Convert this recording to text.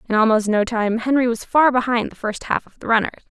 In almost no time, Henry was far behind the first half of the runners.